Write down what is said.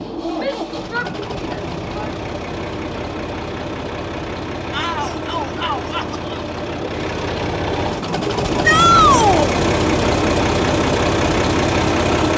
(no speech)